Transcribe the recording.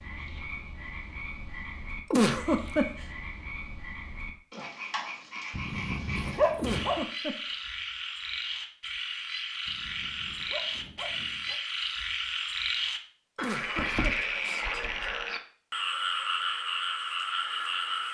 (no speech)